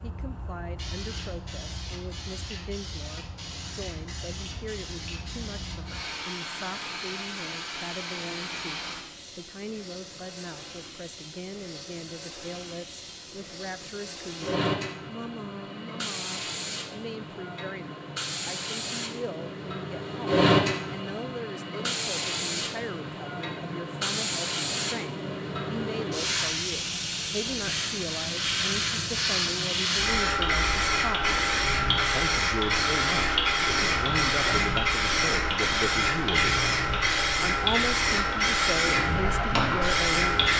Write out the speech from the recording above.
He complied under protest, in which Mr. Dinsmore joined, but he feared it would be too much for her, and the soft baby hands patted the warm cheek. The tiny rosebud mouth was pressed again and again to the pale lips with rapturous cooing. "Mamma, Mamma, you may improve very much. I think you will when you get home, and though there is little hope of an entire recovery of your former health and strength, you may live till years." They do not realize, anxious defending what he believes the righteous cause. "Thank you, dear, so much. It just wound up in the back of the throat to get just as you will do." "I'm almost tempted to say a hasty will or run.